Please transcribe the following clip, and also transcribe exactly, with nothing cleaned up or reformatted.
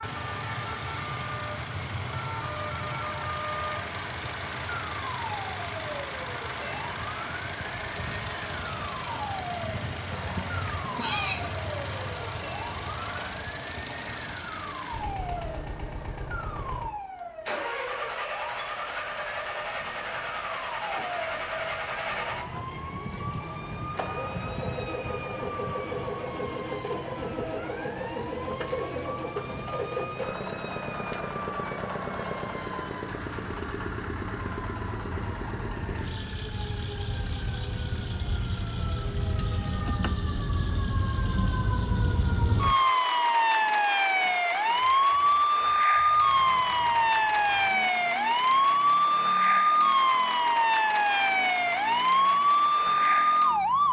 (no speech)